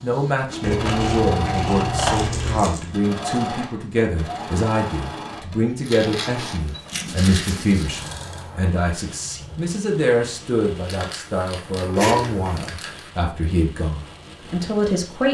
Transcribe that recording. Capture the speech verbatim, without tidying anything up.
No matchmaker in the world have worked so hard to bring two people together as I did, to bring together Ethne and Mister Feverisham, and I succeeded. Missus Adair stood by that stile for a long while after he had gone. Until it is quite